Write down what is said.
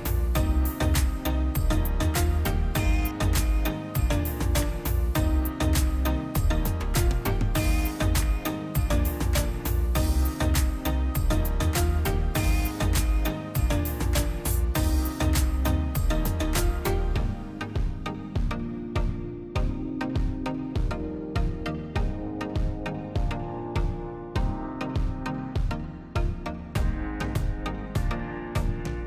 (no speech)